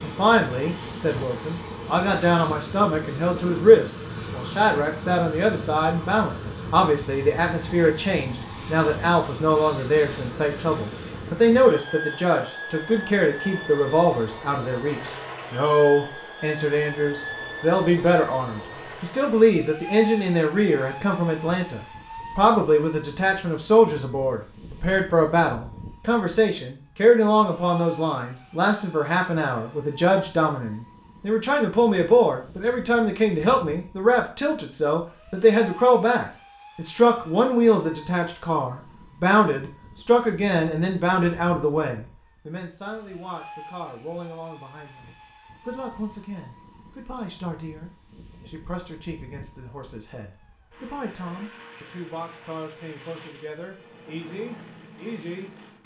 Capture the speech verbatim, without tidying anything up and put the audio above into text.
Finally, said Wilson, I got down on my stomach and held to his wrists, while Shadrack sat on the other side and balanced us." Obviously, the atmosphere had changed now that Alf was no longer there to incite trouble, but they noticed that the Judge took good care to keep the revolvers out of their reach. "No," answered Andrews, "they'll be better armed." He still believed that the engine in their rear had come from Atlanta, probably with a detachment of soldiers aboard, prepared for a battle. Conversation, carried along upon those lines, lasted for half an hour, with the Judge dominating. "They were trying to pull me aboard, but every time they came to help me the raft tilted so that they had to crawl back. It struck one wheel of the detached car, bounded, struck again and then bounded out of the way. The men silently watched the car rolling along behind them. "Good luck once again. Goodbye, Star dear." She pressed her cheek against the horse's head. "Goodbye, Tom." The two box cars came closer together. "Easy, easy."